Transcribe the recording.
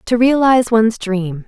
to realize one's dream.